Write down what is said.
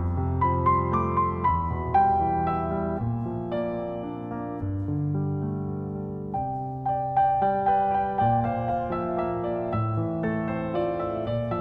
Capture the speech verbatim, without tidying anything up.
(no speech)